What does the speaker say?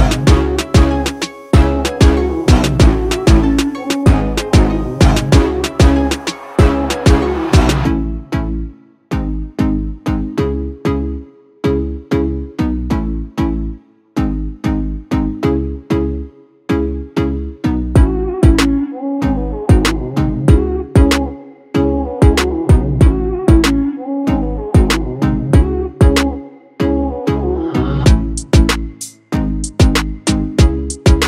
(no speech)